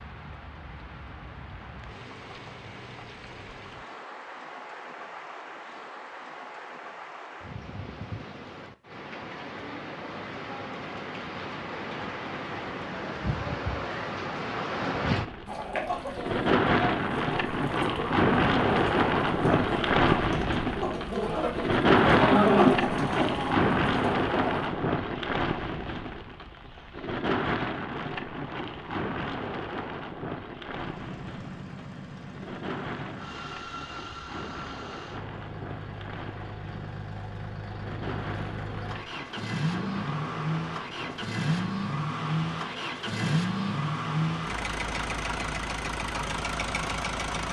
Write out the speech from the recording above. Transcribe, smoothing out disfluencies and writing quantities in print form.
(no speech)